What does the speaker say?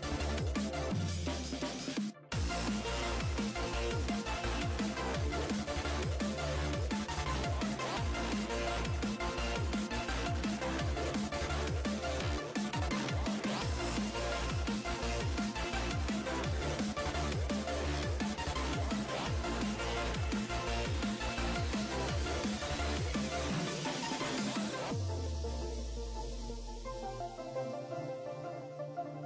(no speech)